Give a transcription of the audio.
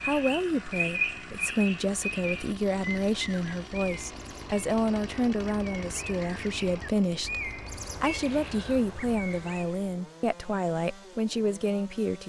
"How well you play!" exclaimed Jessica with eager admiration in her voice, as Eleanor turned around on the stool after she had finished. "I should love to hear you play on the violin." At twilight, when she was getting Peter to